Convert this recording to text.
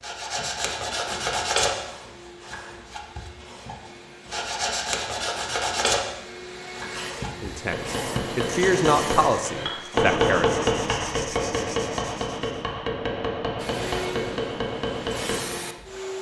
Intent. It fears not policy that perishes.